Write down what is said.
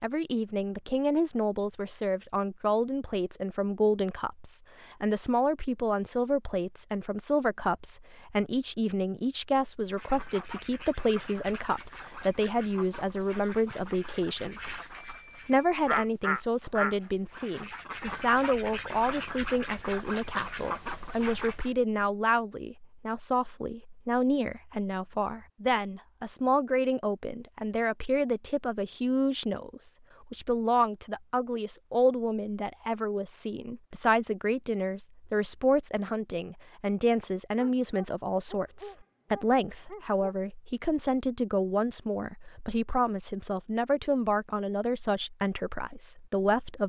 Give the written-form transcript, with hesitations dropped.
Every evening the king and his nobles were served on golden plates and from golden cups, and the smaller people on silver plates and from silver cups, and each evening each guest was requested to keep the places and cups that they had used as a remembrance of the occasion. Never had anything so splendid been seen. The sound awoke all the sleeping echoes in the castle, and was repeated now loudly, now softly, now near, and now far. Then a small grating opened, and there appeared the tip of a huge nose, which belonged to the ugliest old woman that ever was seen. Besides the great dinners, there were sports and hunting, and dances and amusements of all sorts. At length, however, he consented to go once more, but he promised himself never to embark on another such enterprise. The Weft of